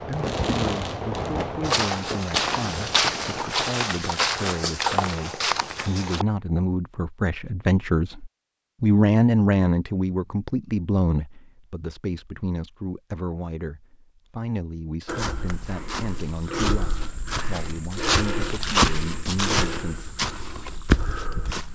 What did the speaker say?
into my car, I called the doctor with family. He was not in the mood for fresh adventures. We ran and ran until we were completely blown, but the space between us grew ever wider. Finally, we stopped and sat panting on 2 rocks while we watched him disappear in the distance.